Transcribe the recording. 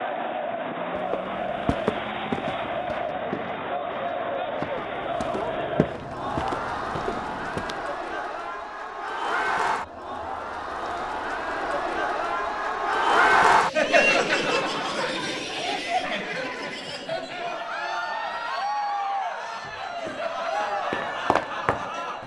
(no speech)